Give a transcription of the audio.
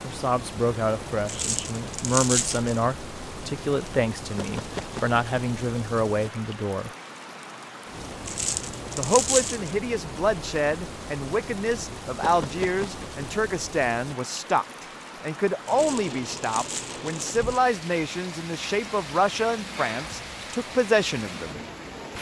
Her sobs broke out afresh, and she murmured some inarticulate thanks to me for not having driven her away from the door. The hopeless and hideous bloodshed and wickedness of Algiers and Turkestan was stopped, and could only be stopped when civilized nations in the shape of Russia and France took possession of them.